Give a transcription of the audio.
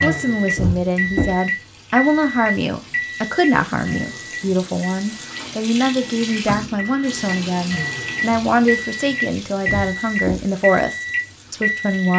Listen, listen, Midden, he said. I will not harm you. I could not harm you, beautiful one, though you never gave me back my Wonderstone again, and I wandered forsaken till I died of hunger in the forest. Swift Running Water.